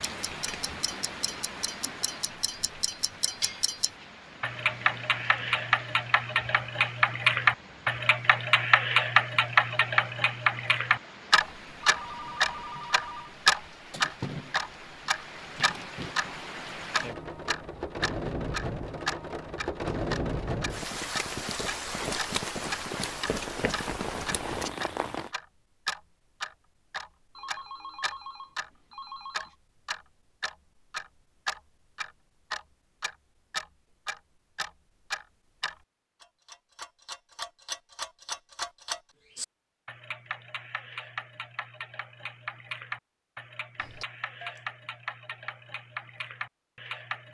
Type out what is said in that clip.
(no speech)